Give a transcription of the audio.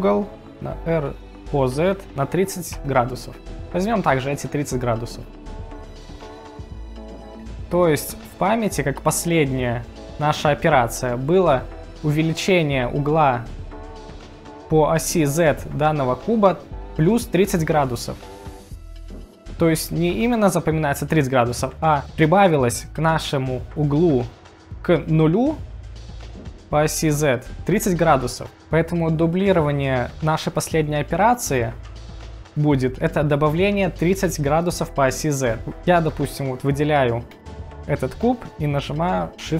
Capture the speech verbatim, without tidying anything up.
угол на эр о зет на тридцать градусов. Возьмем также эти тридцать градусов. То есть в памяти, как последняя наша операция, было увеличение угла по оси Z данного куба плюс тридцать градусов. То есть не именно запоминается тридцать градусов, а прибавилось к нашему углу к нулю по оси Z тридцать градусов. Поэтому дублирование нашей последней операции будет это добавление тридцать градусов по оси Z. Я, допустим, вот выделяю этот куб и нажимаю Shift